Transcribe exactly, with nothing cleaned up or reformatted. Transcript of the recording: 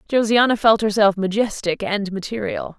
Josiana felt herself majestic and material.